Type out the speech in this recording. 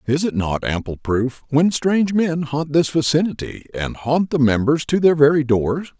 Is it not ample proof when strange men haunt this vicinity and haunt the members to their very doors?